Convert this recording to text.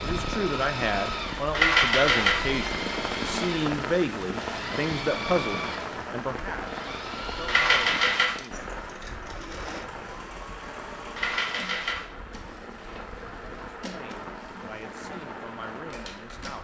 It is true that I had, on at least a dozen occasions, seen vaguely things that puzzled me, and perhaps felt more than I had seen them. It was plain that I had seen from my room in this house